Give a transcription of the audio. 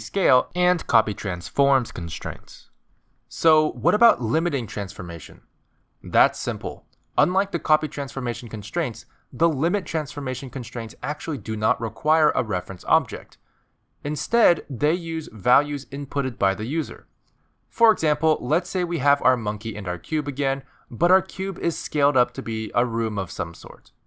scale and copy transforms constraints. So what about limiting transformation? That's simple. Unlike the copy transformation constraints, the limit transformation constraints actually do not require a reference object. Instead, they use values inputted by the user. For example, let's say we have our monkey and our cube again, but our cube is scaled up to be a room of some sort.